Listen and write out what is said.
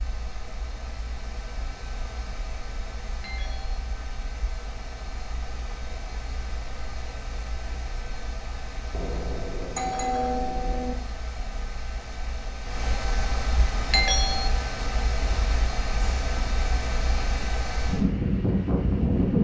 (no speech)